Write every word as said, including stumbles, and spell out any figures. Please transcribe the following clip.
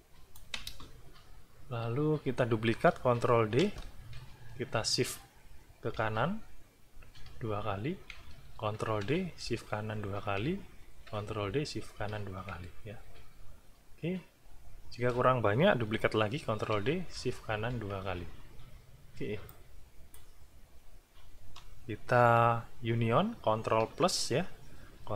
Lalu kita duplikat, Ctrl D, kita shift ke kanan dua kali, Ctrl D, shift kanan dua kali, Ctrl D, shift kanan dua kali ya. Oke. Jika kurang banyak, duplikat lagi, Ctrl D, shift kanan dua kali. Oke. Kita union, Ctrl plus ya.